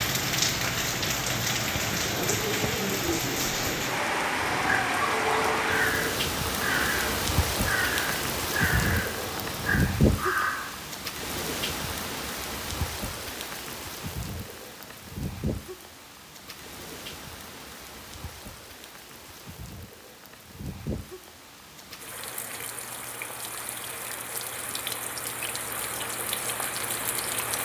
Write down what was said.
(no speech)